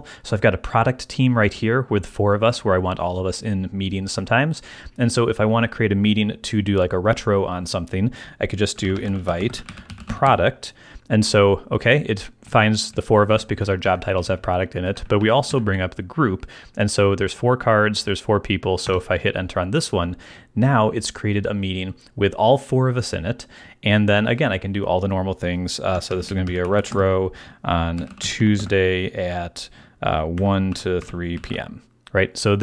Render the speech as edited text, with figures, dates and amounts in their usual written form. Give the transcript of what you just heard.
So I've got a product team right here with 4 of us where I want all of us in meetings sometimes. And so if I want to create a meeting to do like a retro on something, I could just do invite product. And so, okay, it finds the 4 of us because our job titles have product in it, but we also bring up the group. And so there's 4 cards, there's 4 people. So if I hit enter on this one, now it's created a meeting with all 4 of us in it. And then again, I can do all the normal things. So this is going to be a retro on Tuesday at 1 to 3 p.m., right? So